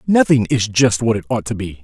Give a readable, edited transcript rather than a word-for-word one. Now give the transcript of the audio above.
Nothing is just what it ought to be.